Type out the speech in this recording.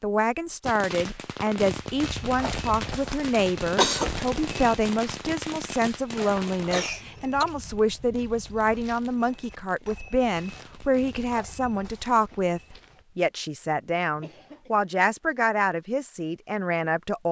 The wagon started, and as each one talked with her neighbor, Toby felt a most dismal sense of loneliness and almost wished that he was riding on the monkey cart with Ben, where he could have some one to talk with. Yet she sat down, while Jasper got out of his seat and ran up to